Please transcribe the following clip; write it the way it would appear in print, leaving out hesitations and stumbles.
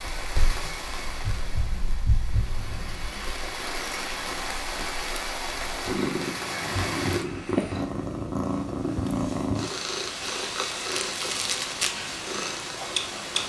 (no speech)